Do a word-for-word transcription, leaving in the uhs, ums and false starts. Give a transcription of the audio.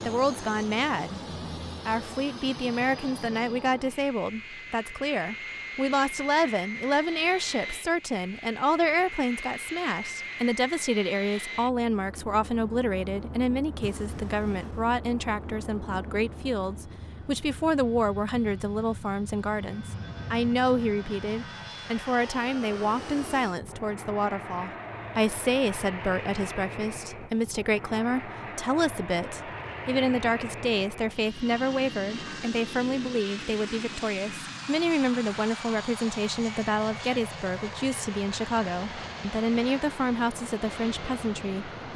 The world's gone mad. Our fleet beat the Americans the night we got disabled. That's clear. We lost eleven, eleven airships, certain, and all their airplanes got smashed. In the devastated areas, all landmarks were often obliterated, and in many cases the government brought in tractors and plowed great fields, which before the war were hundreds of little farms and gardens. I know, he repeated, and for a time they walked in silence towards the waterfall. I say, said Bert at his breakfast, amidst a great clamor, tell us a bit. Even in the darkest days, their faith never wavered, and they firmly believed they would be victorious. Many remember the wonderful representation of the Battle of Gettysburg, which used to be in Chicago, that in many of the farmhouses of the French peasantry,